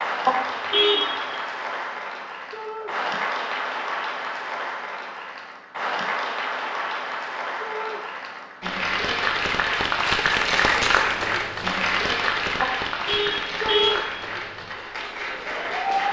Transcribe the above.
(no speech)